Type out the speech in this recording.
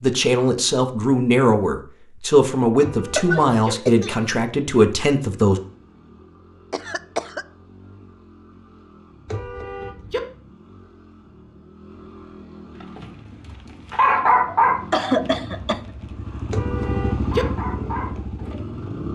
The channel itself grew narrower, till from a width of 2 miles it had contracted to 1/10 of those.